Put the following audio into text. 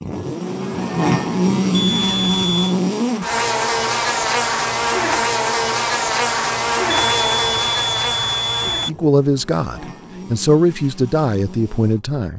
Equal of his God, and so refused to die at the appointed time.